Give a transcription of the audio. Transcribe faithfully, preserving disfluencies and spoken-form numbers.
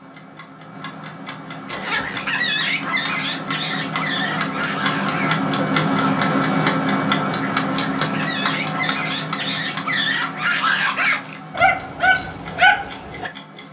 (no speech)